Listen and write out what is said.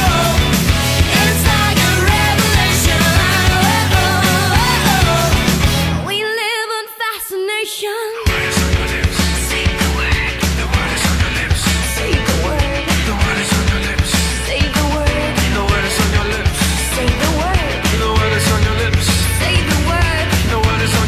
(no speech)